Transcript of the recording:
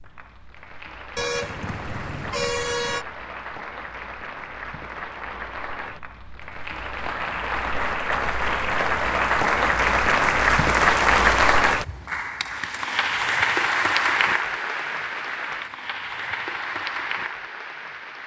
(no speech)